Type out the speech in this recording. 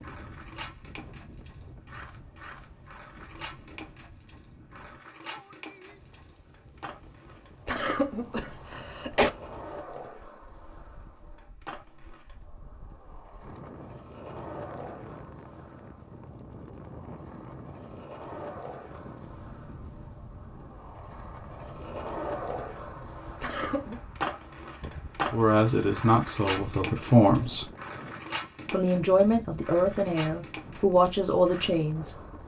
Whereas it is not so with other forms. From the enjoyment of the earth and air, who watches all the chains,